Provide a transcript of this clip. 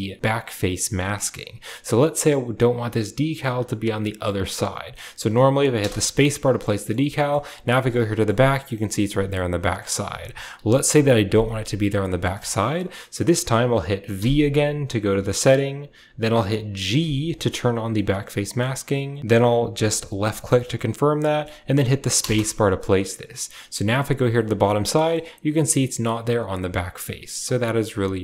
back face masking. So let's say I don't want this decal to be on the other side. So normally if I hit the space bar to place the decal, now if I go here to the back, you can see it's right there on the back side. Well, let's say that I don't want it to be there on the back side. So this time I'll hit V again to go to the setting, then I'll hit G to turn on the back face masking, then I'll just left click to confirm that, and then hit the space bar to place this. So now if I go here to the bottom side, you can see it's not there on the back face. So that is really